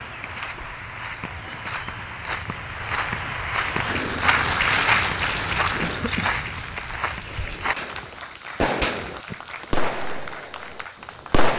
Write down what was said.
(no speech)